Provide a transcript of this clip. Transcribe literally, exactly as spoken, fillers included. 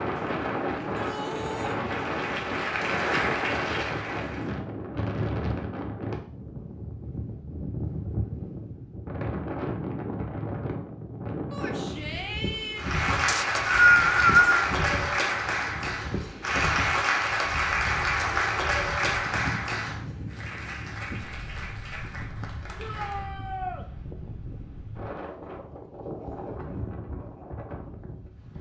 (no speech)